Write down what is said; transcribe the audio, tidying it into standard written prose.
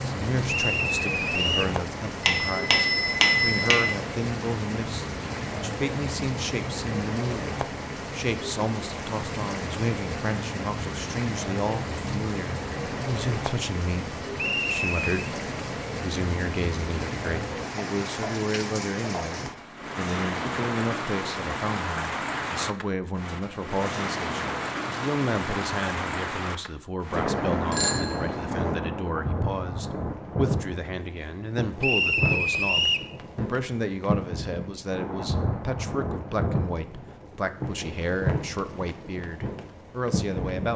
It's the nearest tracking stick between her and the Templeton Hives. Between her and that thin golden mist, which faintly seen shapes seemed moving. Shapes almost of tossed arms, waving, brandishing objects strangely all familiar. Who's in touching me? She muttered, resuming her gaze and leaving the grate. It was February weather anyway, and in a particularly enough place that I found him, the subway of one of the metropolitan stations. As the young man put his hand on the uppermost of the 4 brass bell knobs to the right of the fan-lighted door, he paused, withdrew the hand again, and then pulled at the lowest knob. The impression that you got of his head was that it was a patchwork of black and white, black bushy hair and short white beard, or else the other way about.